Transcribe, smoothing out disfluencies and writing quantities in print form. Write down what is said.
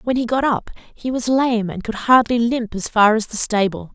When he got up, he was lame and could hardly limp as far as the stable.